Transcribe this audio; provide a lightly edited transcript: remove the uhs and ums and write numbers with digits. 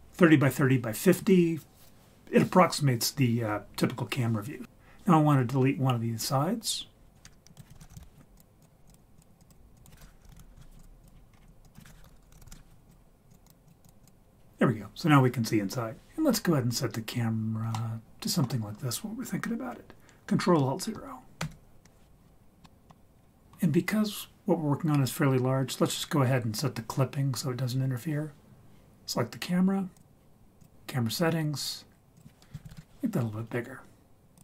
30 by 30 by 50. It approximates the typical camera view. Now I want to delete one of these sides. There we go. So now we can see inside. And let's go ahead and set the camera to something like this while we're thinking about it. Control-Alt-0. And because what we're working on is fairly large, let's just go ahead and set the clipping so it doesn't interfere. Select the camera, camera settings, make that a little bit bigger.